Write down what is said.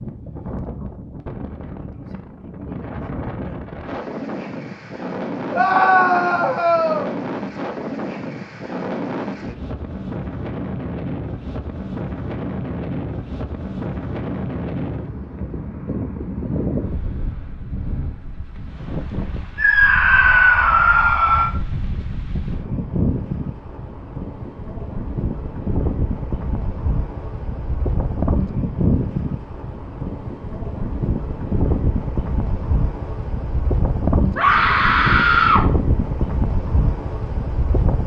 (no speech)